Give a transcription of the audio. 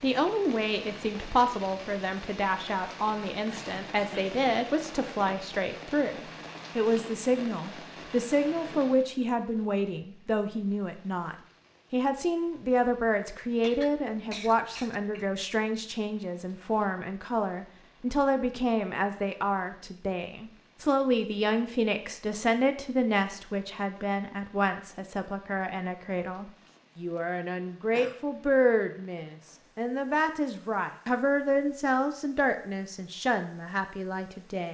The only way it seemed possible for them to dash out on the instant, as they did, was to fly straight through. It was the signal for which he had been waiting, though he knew it not. He had seen the other birds created and had watched them undergo strange changes in form and color until they became as they are today. Slowly, the young phoenix descended to the nest which had been at once a sepulchre and a cradle. "You are an ungrateful bird, miss, and the bat is right. Cover themselves in darkness and shun the happy light of day.